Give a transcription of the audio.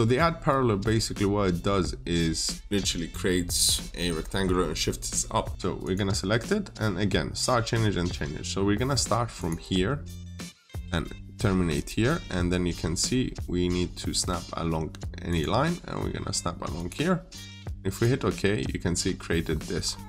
So the add parallel, basically what it does is literally creates a rectangular and shifts it up. So we're gonna select it and again start, change and change it. So we're gonna start from here and terminate here, and then you can see we need to snap along any line, and we're gonna snap along here. If we hit OK, you can see it created this.